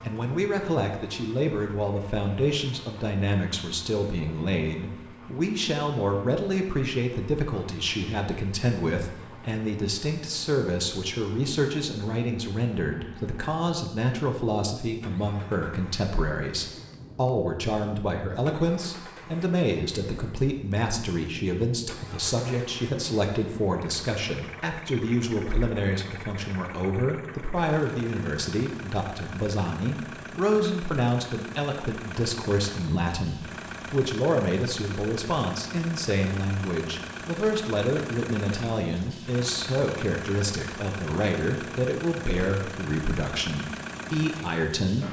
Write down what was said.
And when we recollect that she labored while the foundations of dynamics were still being laid, we shall more readily appreciate the difficulties she had to contend with, and the distinct service which her researches and writings rendered to the cause of natural philosophy among her contemporaries. All were charmed by her eloquence, and amazed at the complete mastery she evinced of the subject she had selected for discussion. After the usual preliminaries of the function were over, the prior of the university, Dr. Bazzani, rose and pronounced an eloquent discourse in Latin, to which Laura made a suitable response in same language. The first letter, written in Italian, is so characteristic of the writer that it will bear reproduction. E. Ayrton,